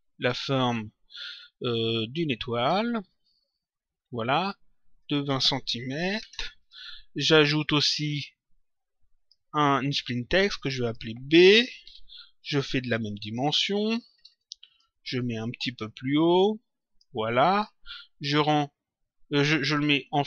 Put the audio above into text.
la forme d'une étoile, voilà, de 20 cm. J'ajoute aussi une spline text que je vais appeler B. Je fais de la même dimension. Je mets un petit peu plus haut. Voilà. Je le mets en